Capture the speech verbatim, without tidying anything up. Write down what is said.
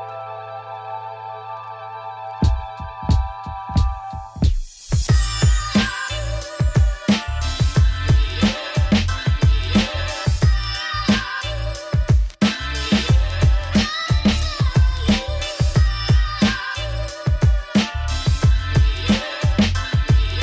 (no speech)